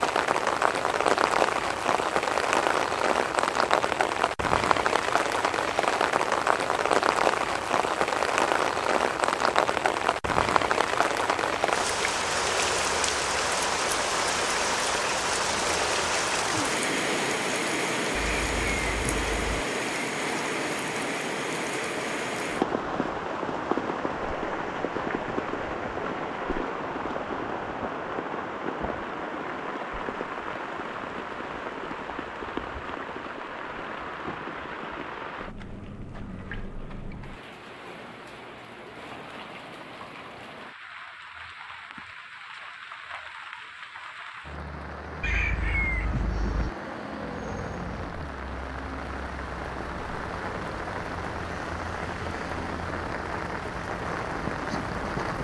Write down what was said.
(no speech)